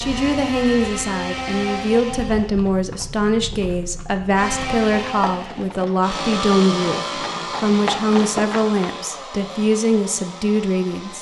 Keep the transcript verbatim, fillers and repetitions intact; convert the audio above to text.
She drew the hangings aside and revealed to Ventimore's astonished gaze a vast pillared hall with a lofty domed roof, from which hung several lamps, diffusing a subdued radiance.